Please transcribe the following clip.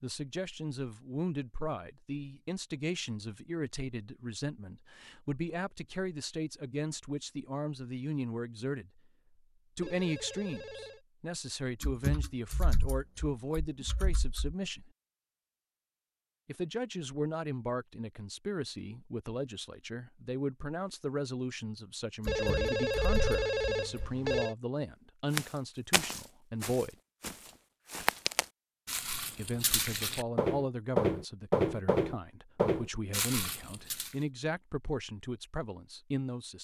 the suggestions of wounded pride, the instigations of irritated resentment, would be apt to carry the states against which the arms of the Union were exerted to any extremes necessary to avenge the affront or to avoid the disgrace of submission. If the judges were not embarked in a conspiracy with the legislature, they would pronounce the resolutions of such a majority to be contrary to the supreme law of the land, unconstitutional and void. Events which have befallen all other governments of the Confederate kind, of which we have any account, in exact proportion to its prevalence in those systems.